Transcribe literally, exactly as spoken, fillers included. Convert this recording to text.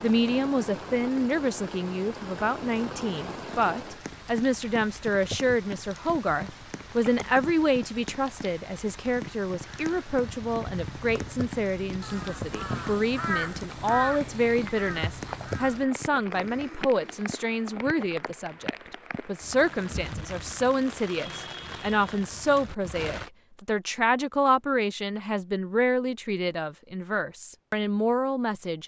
The medium was a thin, nervous-looking youth of about nineteen, but, as Mister Dempster assured Mister Hogarth, was in every way to be trusted, as his character was irreproachable and of great sincerity and simplicity. Bereavement, in all its varied bitterness, has been sung by many poets in strains worthy of the subject, but circumstances are so insidious, and often so prosaic, that their tragical operation has been rarely treated of in verse. An immoral message